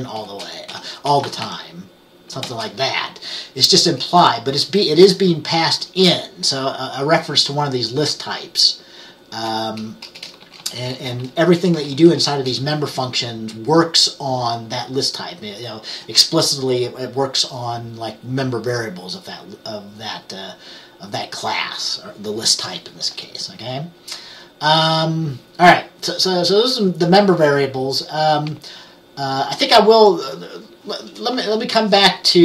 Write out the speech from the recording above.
all the time. Something like that. It's just implied, but it is being passed in. So a reference to one of these list types. And everything that you do inside of these member functions works on that list type. You know, explicitly, it works on like member variables of that class, or the list type in this case. Okay. All right. So those are the member variables. I think I will. Let me come back to